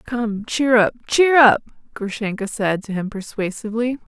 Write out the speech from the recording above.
Come, cheer up, Grushenka said to him persuasively.